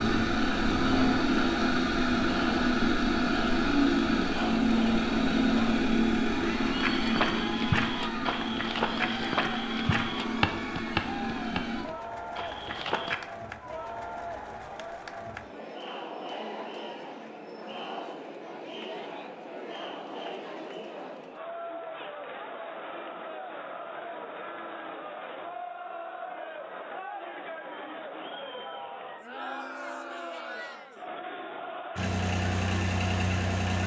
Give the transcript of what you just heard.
(no speech)